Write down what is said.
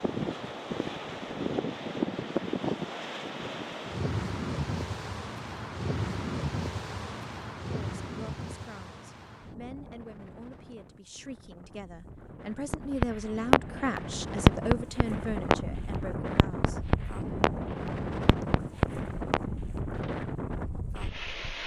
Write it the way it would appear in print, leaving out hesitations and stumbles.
Men and women all appeared to be shrieking together, and presently there was a loud crash as of overturned furniture and broken glass.